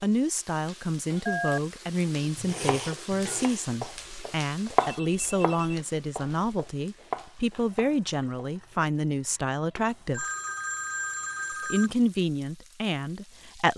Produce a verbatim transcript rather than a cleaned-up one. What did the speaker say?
A new style comes into vogue and remains in favor for a season, and, at least so long as it is a novelty, people very generally find the new style attractive, inconvenient, and, at